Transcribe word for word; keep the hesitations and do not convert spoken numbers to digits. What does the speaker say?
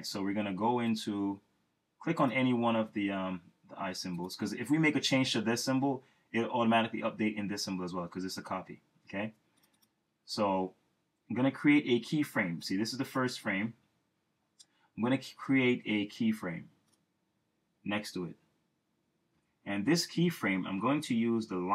So we're going to go into, click on any one of the, um, the eye symbols, because if we make a change to this symbol, it'll automatically update in this symbol as well, because it's a copy. Okay. So I'm going to create a keyframe. See, this is the first frame. I'm going to create a keyframe next to it. And this keyframe, I'm going to use the